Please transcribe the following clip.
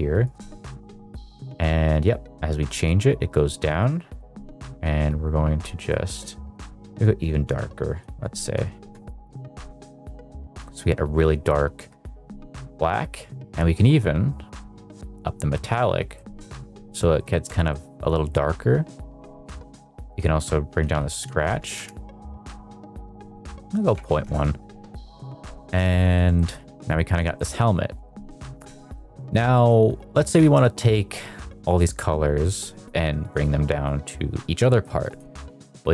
here. And yep, as we change it, it goes down. And we're going to just make it even darker, let's say. So we get a really dark black, and we can even up the metallic so it gets kind of a little darker. You can also bring down the scratch. I'll go 0.1. And now we kind of got this helmet. Now, let's say we want to take all these colors and bring them down to each other part.